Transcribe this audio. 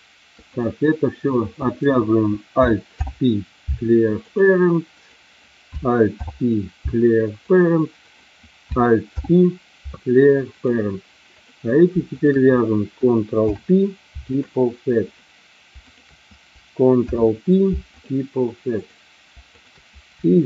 Так, это все отвязываем Alt-P Clear Parent, Alt-P Clear Parent, Alt-P Clear Parent. А эти теперь вяжем Ctrl-P, Keep Offset. Ctrl-P, Keep Offset.